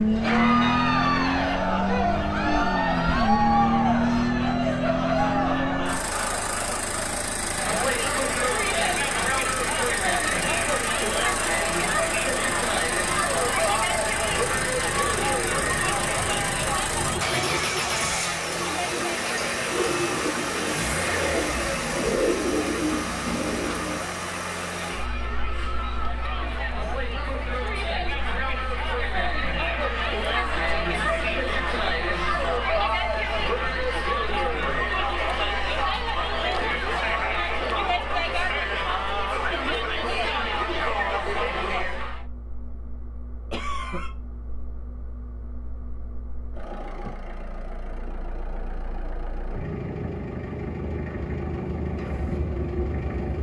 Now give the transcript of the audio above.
(no speech)